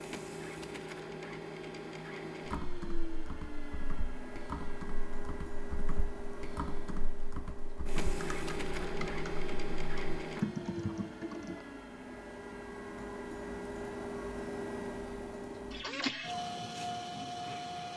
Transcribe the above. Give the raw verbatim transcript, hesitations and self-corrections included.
(no speech)